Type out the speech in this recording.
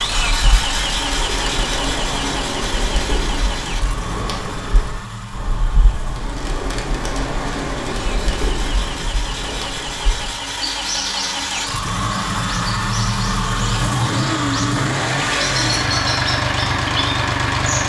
(no speech)